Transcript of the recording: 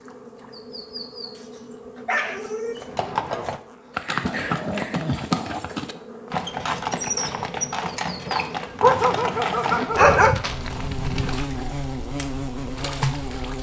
(no speech)